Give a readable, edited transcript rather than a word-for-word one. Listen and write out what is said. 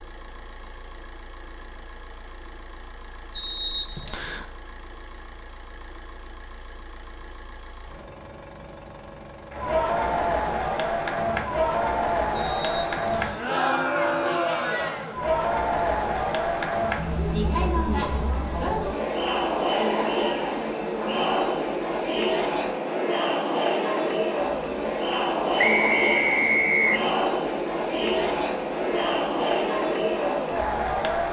(no speech)